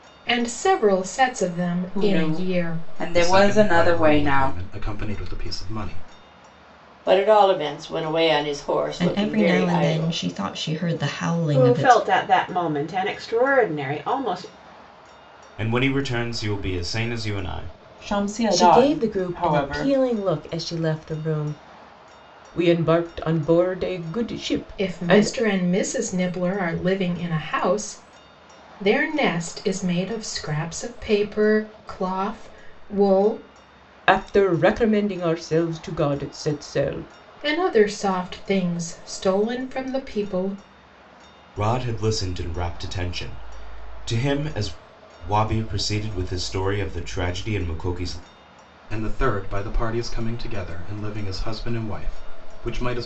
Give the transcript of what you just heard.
and several sets of them in a year. And there was another way now. Accompanied with a piece of money. But at all events went away on his horse, and every now and then she thought she heard the howling of it. Who felt at that moment an extraordinary, almost... And when he returns, you will be as sane as you and I. She gave the group an appealing look as she left the room. We embarked on board a good ship. If Mr. and Mrs. Nibbler are living in a house, their nest is made of scraps of paper, cloth, wool. After recommending ourselves to God, it set sail. And other soft things stolen from the people. Rod had listened in rapt attention. To him, as Wabi proceeded with his story of the tragedy in Mukoki's, and the third by the parties coming together and living as husband and wife, which might as